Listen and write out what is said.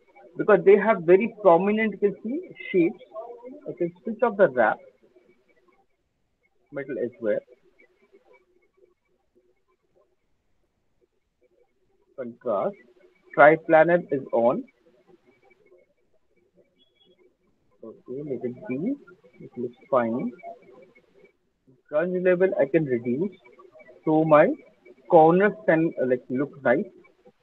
because they have very prominent, you can see, shapes. I can switch off the wrap, metal edgeware. Contrast. Triplanar is on. Okay, let it be. It looks fine. Grunge level I can reduce, so my corners can look nice.